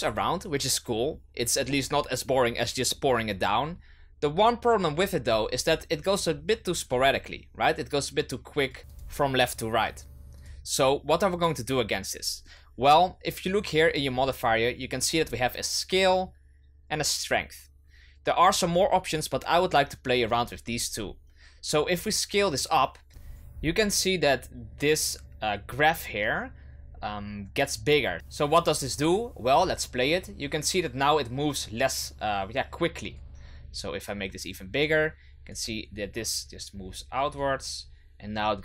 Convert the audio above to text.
around, which is cool. It's at least not as boring as just pouring it down. The one problem with it though is that it goes a bit too sporadically, right? It goes a bit too quick from left to right. So what are we going to do against this? Well, if you look here in your modifier, you can see that we have a skill and a strength. There are some more options, but I would like to play around with these two. So if we scale this up, you can see that this graph here gets bigger. So what does this do? Well, let's play it. You can see that now it moves less quickly. So if I make this even bigger, you can see that this just moves outwards, and now it